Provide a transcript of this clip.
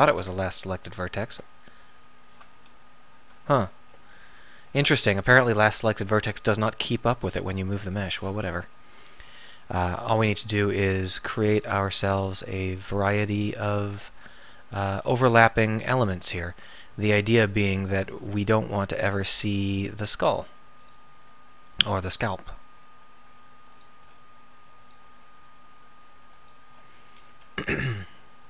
Thought it was the last selected vertex. Huh. Interesting. Apparently last selected vertex does not keep up with it when you move the mesh. Well, whatever. All we need to do is create ourselves a variety of overlapping elements here. The idea being that we don't want to ever see the skull or the scalp.